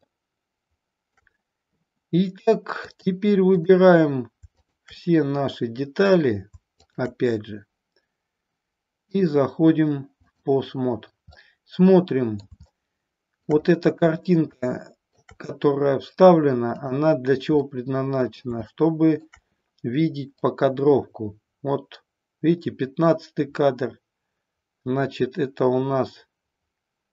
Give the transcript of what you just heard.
Итак, теперь выбираем все наши детали, опять же, и заходим в POS-мод. Смотрим, вот эта картинка, которая вставлена, она для чего предназначена? Чтобы видеть покадровку. Вот видите, 15 кадр. Значит, это у нас